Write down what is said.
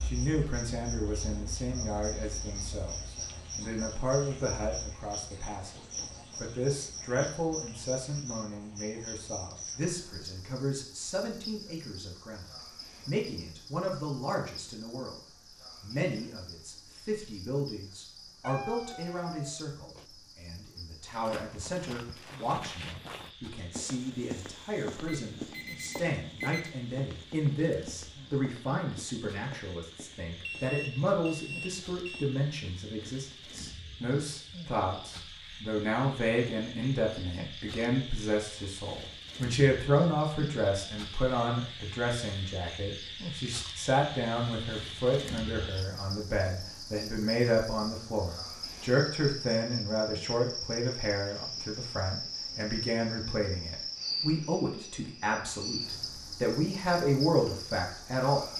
She knew Prince Andrew was in the same yard as themselves, and in a part of the hut across the passage. But this dreadful, incessant moaning made her sob. This prison covers 17 acres of ground, making it one of the largest in the world. Many of its 50 buildings are built around a circle, and in the tower at the center, watchmen who can see the entire prison stand night and day. In this, the refined supernaturalists think that it muddles disparate dimensions of existence. Those thoughts, though now vague and indefinite, began to possess her soul. When she had thrown off her dress and put on a dressing jacket, she sat down with her foot under her on the bed that had been made up on the floor, jerked her thin and rather short plait of hair to the front, and began replaiting it. We owe it to the absolute that we have a world of fact at all.